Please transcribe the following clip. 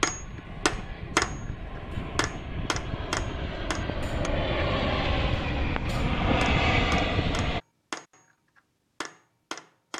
(no speech)